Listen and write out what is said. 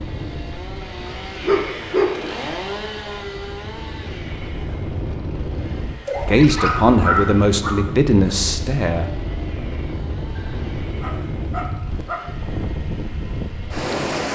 gazed upon her with a most libidinous stare.